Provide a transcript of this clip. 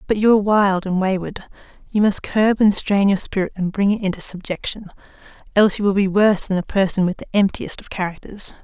But you are wild and wayward. You must curb and strain your spirit and bring it into subjection, else you will be worse than a person with the emptiest of characters.